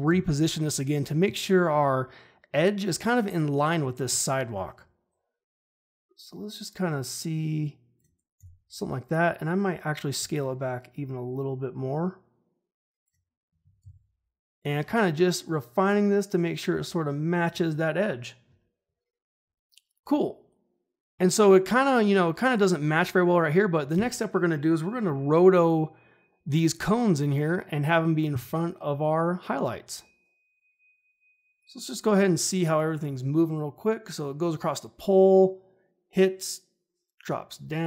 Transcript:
reposition this again to make sure our edge is kind of in line with this sidewalk. So let's just kind of see something like that. And I might actually scale it back even a little bit more. And kind of just refining this to make sure it sort of matches that edge. Cool. And so it kind of, doesn't match very well right here, but the next step we're going to do is we're going to roto these cones in here and have them be in front of our highlights. So let's just go ahead and see how everything's moving real quick. So it goes across the pole, hits, drops down.